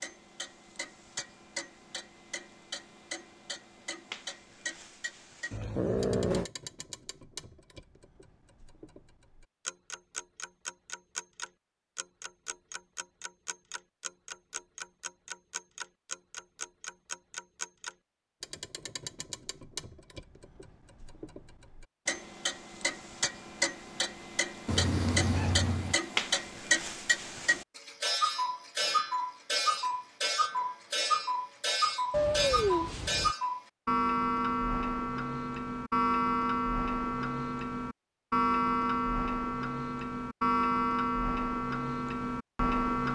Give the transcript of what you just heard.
(no speech)